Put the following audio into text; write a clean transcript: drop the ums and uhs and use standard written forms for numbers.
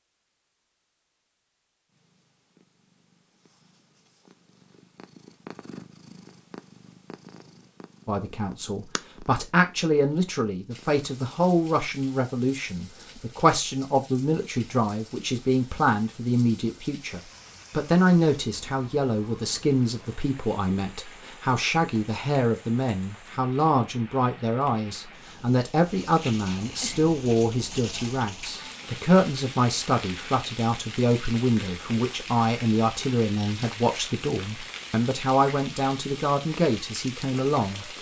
by the Council, but actually and literally the fate of the whole Russian Revolution, the question of the military drive which is being planned for the immediate future. But then I noticed how yellow were the skins of the people I met, how shaggy the hair of the men, how large and bright their eyes, and that every other man still wore his dirty rags. The curtains of my study fluttered out of the open window from which I and the artilleryman had watched the dawn. I remembered how I went down to the garden gate as he came along,